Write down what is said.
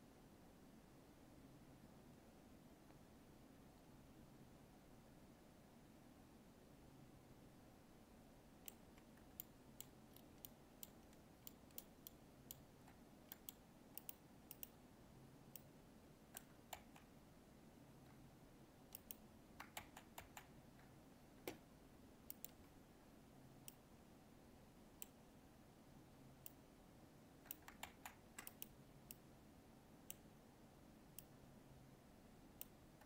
(no speech)